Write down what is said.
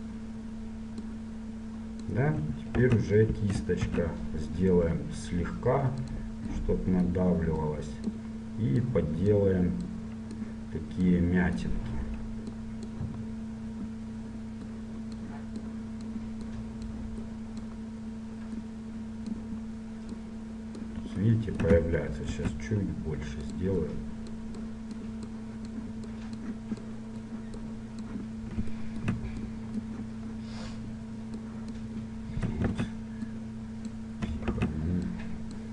Да? Теперь уже кисточка сделаем слегка, чтобы надавливалось, и подделаем такие мятинки. Видите, появляется. Сейчас чуть больше сделаю.